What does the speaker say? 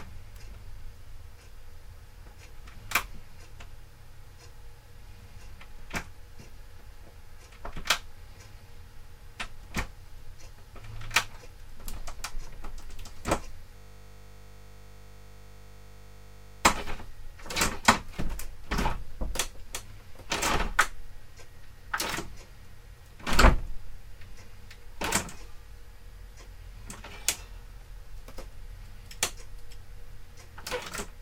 (no speech)